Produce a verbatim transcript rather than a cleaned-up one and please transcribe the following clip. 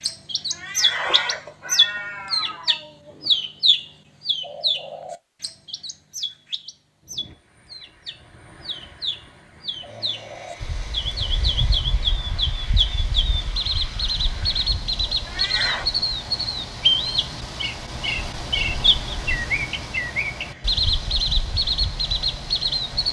(no speech)